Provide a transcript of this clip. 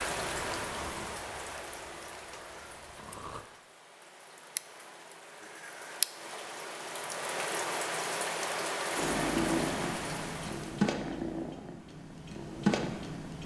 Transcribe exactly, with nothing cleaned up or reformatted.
(no speech)